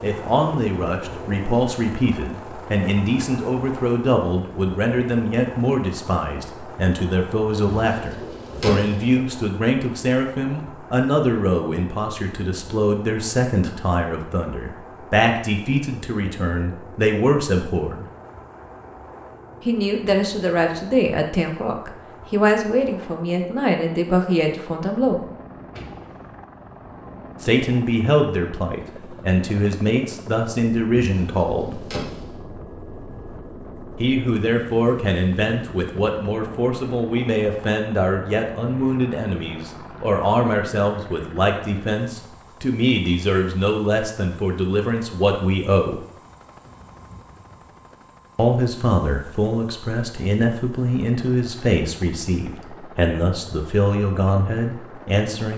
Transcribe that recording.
If on they rushed, repulse repeated, an indecent overthrow doubled would render them yet more despised, and to their foes a laughter. For in view stood rank of seraphim, another row in posture to explode their second tire of thunder. Back defeated to return, they worse abhorred. He knew that I should arrive today at 10 o'clock. He was waiting for me at 9 at the Barrière de Fontainebleau. Satan beheld their plight, and to his mates thus in derision called. He who therefore can invent with what more forcible we may offend our yet unwounded enemies, or arm ourselves with like defense, to me deserves no less than for deliverance what we owe. All his father full expressed ineffably into his face received, and thus the filial Godhead, answering